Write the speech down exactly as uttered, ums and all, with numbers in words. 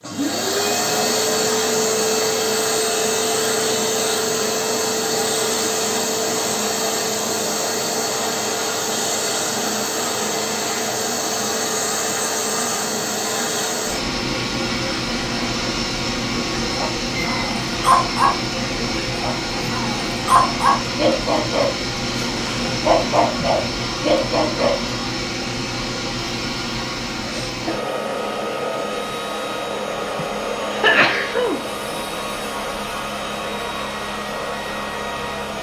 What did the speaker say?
(no speech)